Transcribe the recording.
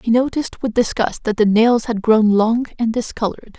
He noticed with disgust that the nails had grown long and discolored.